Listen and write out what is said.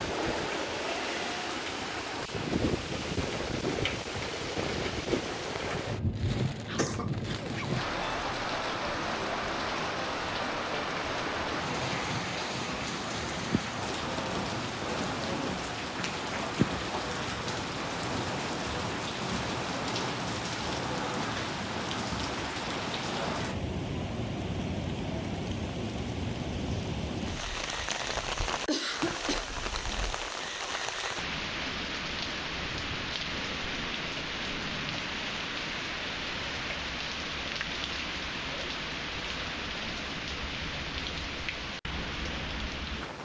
(no speech)